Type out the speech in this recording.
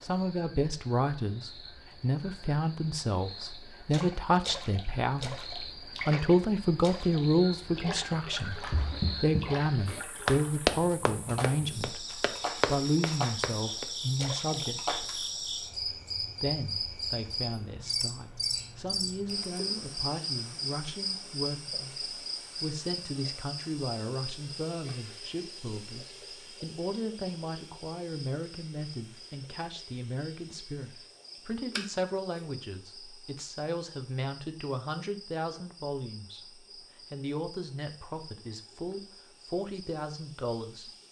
Some of our best writers never found themselves, never touched their power, until they forgot their rules for construction, their grammar, their rhetorical arrangement, by losing themselves in their subject. Then they found their style. Some years ago, a party of Russian workers were sent to this country by a Russian firm of shipbuilders in order that they might acquire American methods and catch the American spirit. Printed in several languages, its sales have mounted to 100,000 volumes, and the author's net profit is full $40,000.